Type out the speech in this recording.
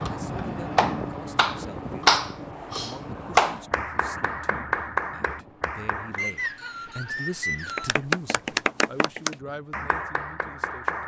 as well than cost himself faced among the cushions of his seat. And there he lay, and listened to the music. I wish you would drive with me to the station.